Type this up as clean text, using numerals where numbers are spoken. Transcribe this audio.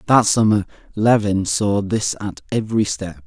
That summer, Levin saw this at every step.